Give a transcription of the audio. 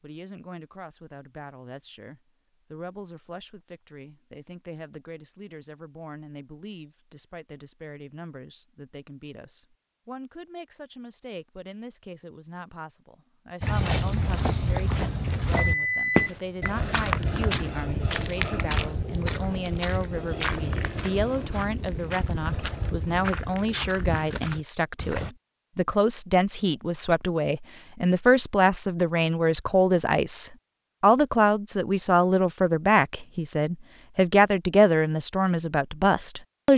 But he isn't going to cross without a battle, that's sure. The rebels are flushed with victory. They think they have the greatest leaders ever born, and they believe, despite the disparity of numbers, that they can beat us. One could make such a mistake, but in this case it was not possible. I saw my own cousins very keen riding with them, but they did not hide the few of the armies arrayed for battle, and with only a narrow river between. The yellow torrent of the Rethanoch was now his only sure guide, and he stuck to it. The close, dense heat was swept away, and the first blasts of the rain were as cold as ice. "All the clouds that we saw a little further back," he said, "have gathered together, and the storm is about to bust."